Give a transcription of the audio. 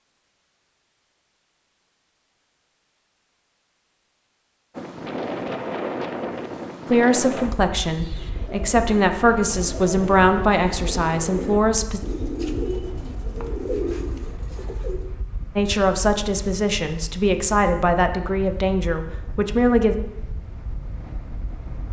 Clearness of complexion, excepting that Fergus's was embrowned by exercise, and Flora's nature of such dispositions to be excited by that degree of danger which merely gives